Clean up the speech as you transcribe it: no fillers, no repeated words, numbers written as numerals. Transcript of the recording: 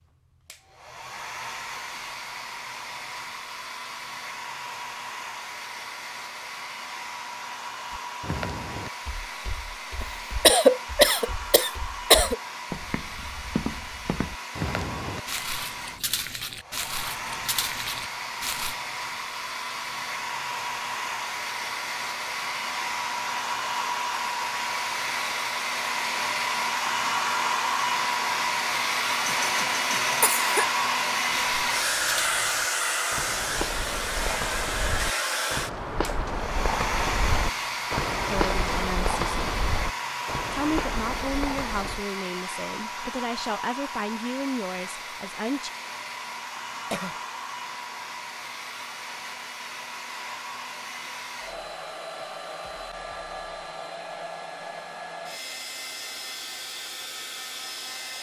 Will remain the same, but that I shall ever find you and yours as